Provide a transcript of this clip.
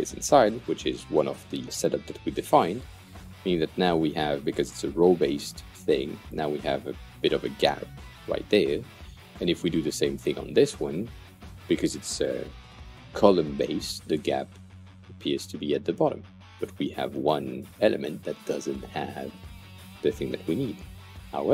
is inside, which is one of the setup that we defined, meaning that now we have, because it's a row-based thing, now we have a bit of a gap right there. And if we do the same thing on this one, because it's column-based, the gap appears to be at the bottom. But we have one element that doesn't have the thing that we need.